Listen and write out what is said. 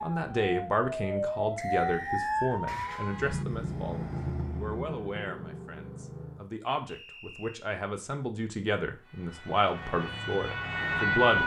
On that day, Barbicane called together his foremen and addressed them as follows. You are well aware, my friends, of the object with which I have assembled you together in this wild part of Florida, for blood